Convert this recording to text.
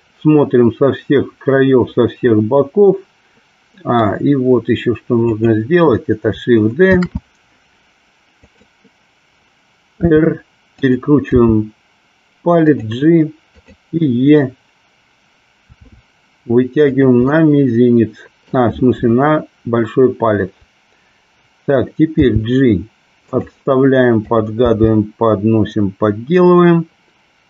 Смотрим со всех краев, со всех боков. И вот еще что нужно сделать. Это Shift-D. R. Перекручиваем палец G и E. Вытягиваем на мизинец. В смысле на большой палец. Так, теперь G. Подставляем, подгадываем, подносим, подделываем.